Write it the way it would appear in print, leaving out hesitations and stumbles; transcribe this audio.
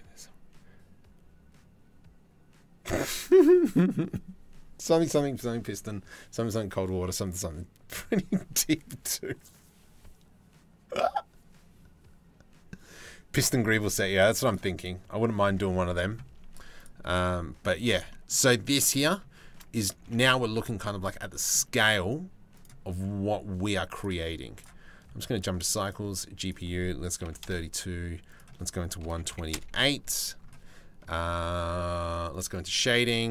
Something piston, something cold water, something pretty deep too. Piston Greeble set, yeah, that's what I'm thinking. I wouldn't mind doing one of them. But yeah, so this here is now we're looking kind of like at the scale of what we are creating. I'm just going to jump to cycles, GPU. Let's go into 32. Let's go into 128. Let's go into shading.